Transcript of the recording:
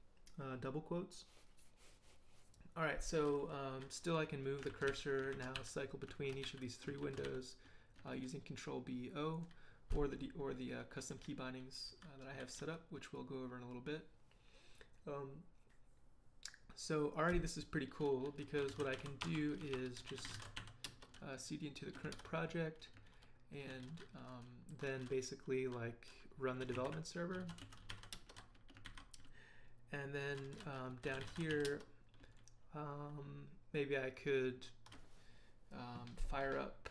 double quotes. All right, so still I can move the cursor now, cycle between each of these three windows using Control-B-O or the custom key bindings that I have set up, which we'll go over in a little bit. So already this is pretty cool because what I can do is just cd into the current project and then basically like run the development server. And then down here, maybe I could fire up